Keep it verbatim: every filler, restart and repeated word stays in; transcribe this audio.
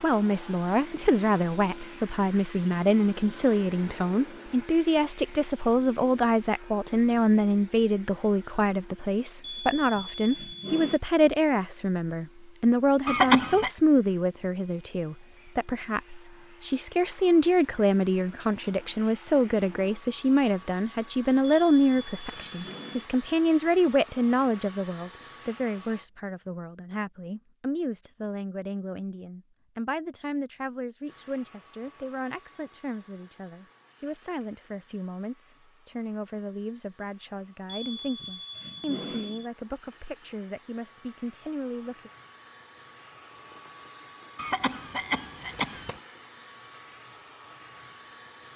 "Well, Miss Laura, it is rather wet," replied Missus Madden in a conciliating tone. Enthusiastic disciples of old Isaac Walton now and then invaded the holy quiet of the place, but not often. He was a petted heiress, remember, and the world had gone so smoothly with her hitherto, that perhaps she scarcely endured calamity or contradiction with so good a grace as she might have done had she been a little nearer perfection. His companion's ready wit and knowledge of the world, the very worst part of the world, unhappily, amused the languid Anglo-Indian, and by the time the travellers reached Winchester they were on excellent terms with each other. He was silent for a few moments, turning over the leaves of Bradshaw's Guide and thinking. It seems to me like a book of pictures that he must be continually looking